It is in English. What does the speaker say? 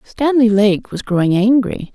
Stanley Lake was growing angry.